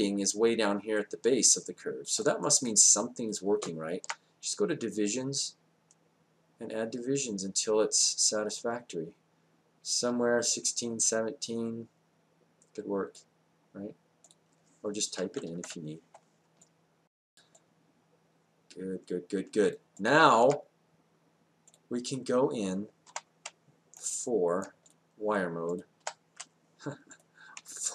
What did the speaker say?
is way down here at the base of the curve. So that must mean something's working, right? Just go to divisions and add divisions until it's satisfactory. Somewhere 16, 17 could work, right? Or just type it in if you need. Good, good, good, good. Now we can go in for wire mode.